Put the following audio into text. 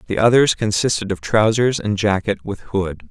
The others consisted of trousers and jacket with hood.